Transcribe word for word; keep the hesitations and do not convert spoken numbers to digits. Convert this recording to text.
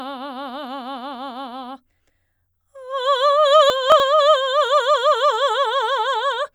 (no speech)